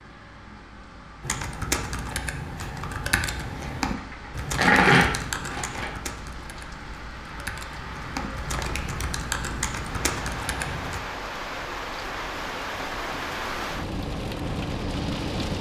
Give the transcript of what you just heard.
(no speech)